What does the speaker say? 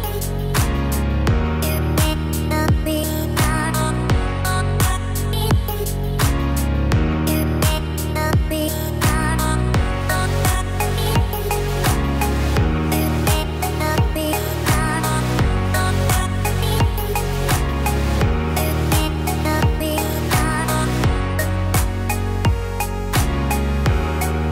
(no speech)